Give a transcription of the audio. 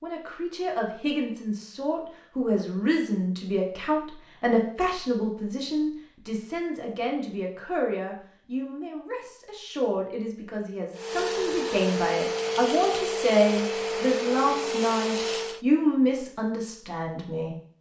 when a creature of Higginson's sort, who has risen to be a count and a fashionable position, descends again to be a courier, you may rest assured it is because he has something to gain by it. I want to say, this last night, you misunderstand me.